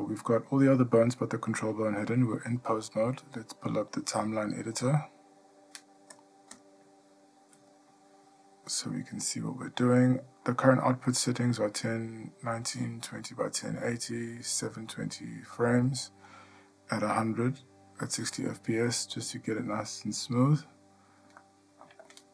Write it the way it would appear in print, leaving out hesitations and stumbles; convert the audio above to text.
We've got all the other bones but the control bone hidden. We're in post mode. Let's pull up the timeline editor so we can see what we're doing. The current output settings are 1090, 20 by 1080, 720 frames at 100 at 60 FPS, just to get it nice and smooth.